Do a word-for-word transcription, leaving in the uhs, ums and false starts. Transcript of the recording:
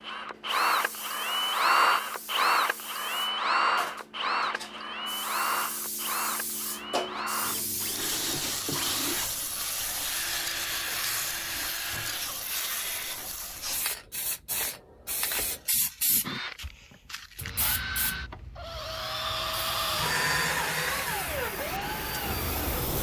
(no speech)